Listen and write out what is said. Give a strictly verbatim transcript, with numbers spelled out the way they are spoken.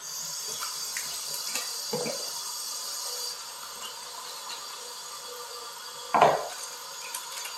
(no speech)